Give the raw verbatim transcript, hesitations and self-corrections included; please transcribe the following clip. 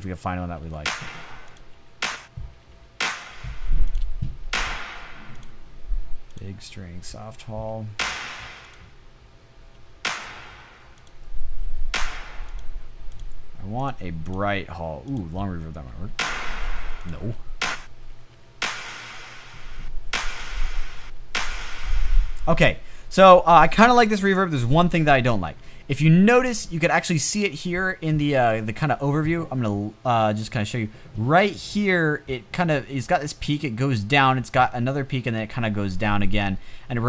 If we can find one that we like. Big string, soft haul. I want a bright haul. Ooh, long reverb, that might work. No. Okay, so uh, I kind of like this reverb. There's one thing that I don't like. If you notice, you could actually see it here in the uh, the kind of overview. I'm gonna uh, just kind of show you right here. It kind of it's got this peak. It goes down. It's got another peak, and then it kind of goes down again. And